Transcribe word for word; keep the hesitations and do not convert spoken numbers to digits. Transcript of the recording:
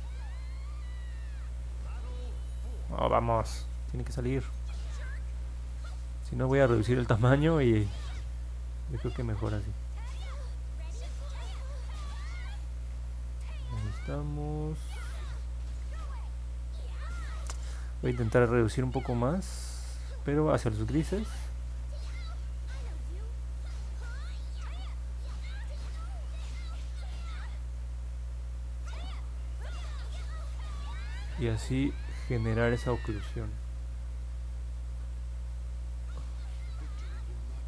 Oh, vamos. Tiene que salir. Si no voy a reducir el tamaño y yo creo que mejor así. Ahí estamos. Voy a intentar reducir un poco más, pero hacia los grises. Y así generar esa oclusión.